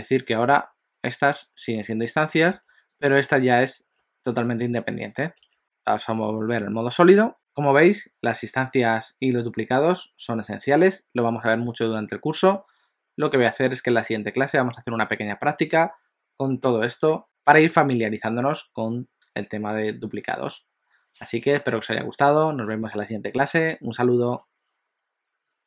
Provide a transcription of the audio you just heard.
decir que ahora estas siguen siendo instancias, pero esta ya es totalmente independiente. Vamos a volver al modo sólido. Como veis, las instancias y los duplicados son esenciales, lo vamos a ver mucho durante el curso. Lo que voy a hacer es que en la siguiente clase vamos a hacer una pequeña práctica con todo esto para ir familiarizándonos con el tema de duplicados. Así que espero que os haya gustado, nos vemos en la siguiente clase, un saludo.